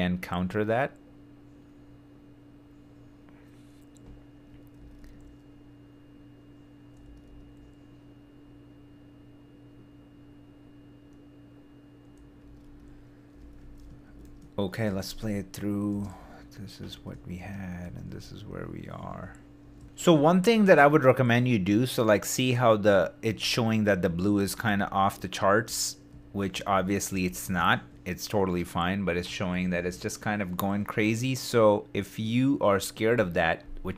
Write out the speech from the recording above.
and counter that. Okay, let's play it through. This is what we had, and this is where we are. So one thing that I would recommend you do, so like see how it's showing that the blue is kind of off the charts, which obviously it's not. It's totally fine, but it's showing that it's just kind of going crazy. So if you are scared of that, what